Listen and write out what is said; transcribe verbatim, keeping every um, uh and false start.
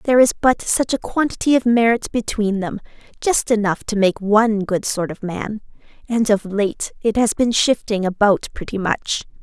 There is but such a quantity of merit between them, just enough to make one good sort of man, and of late it has been shifting about pretty much.